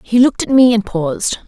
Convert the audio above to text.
He looked at me and paused.